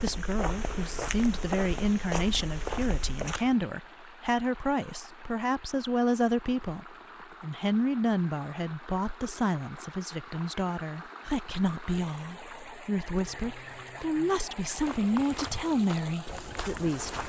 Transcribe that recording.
This girl, who seemed the very incarnation of purity and candor, had her price, perhaps as well as other people, and Henry Dunbar had bought the silence of his victim's daughter. "That cannot be all," Ruth whispered. "There must be something more to tell, Mary." "At least